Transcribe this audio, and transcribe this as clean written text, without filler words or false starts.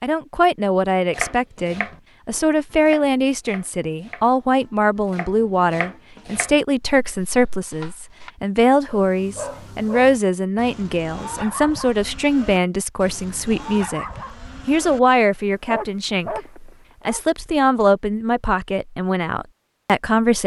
I don't quite know what I had expected. A sort of fairyland eastern city, all white marble and blue water, and stately Turks in surplices, and veiled houris, and roses and nightingales, and some sort of string band discoursing sweet music. Here's a wire for your Captain Schenk. I slipped the envelope in my pocket and went out. That conversation